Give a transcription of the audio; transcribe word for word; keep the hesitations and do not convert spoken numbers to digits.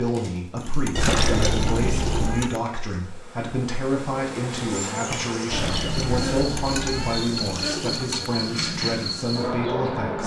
Bilmy, a priest who had embraced the new doctrine, had been terrified into an abjuration and was so haunted by remorse that his friends dreaded some fatal effects